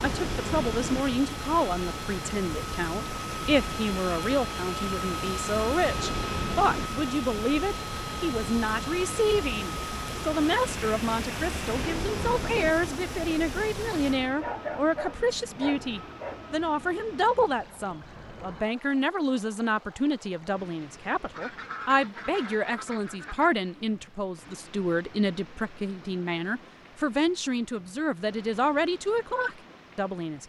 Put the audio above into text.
I took the trouble this morning to call on the pretended count. If he were a real count, he wouldn't be so rich. But, would you believe it? He was not receiving. So the master of Monte Cristo gives himself airs befitting a great millionaire or a capricious beauty, then offer him double that sum. A banker never loses an opportunity of doubling his capital. I beg your excellency's pardon, interposed the steward in a deprecating manner, for venturing to observe that it is already 2 o'clock. Doubling his